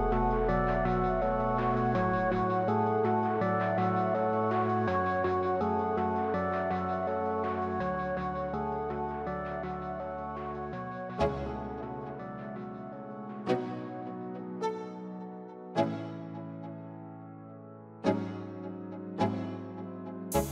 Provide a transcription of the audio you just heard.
(no speech)